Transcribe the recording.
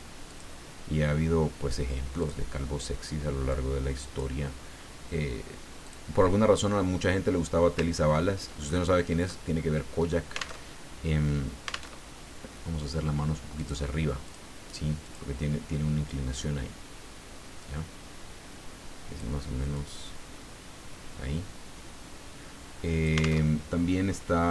Y ha habido pues ejemplos de calvos sexys a lo largo de la historia. Por alguna razón a mucha gente le gustaba Telly Savalas. Si usted no sabe quién es, tiene que ver Kojak. Vamos a hacer las manos un poquito hacia arriba, ¿sí? Porque tiene una inclinación ahí, ¿ya? Es más o menos ahí. También está